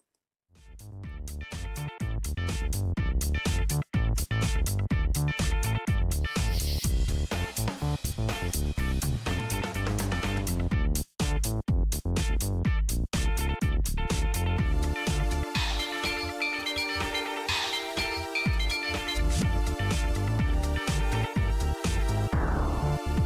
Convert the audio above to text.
(no speech)